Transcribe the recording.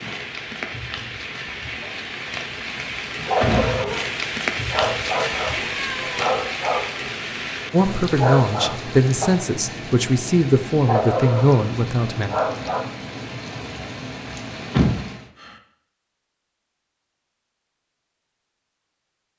More perfect knowledge than the senses which receive the form of the thing known without matter.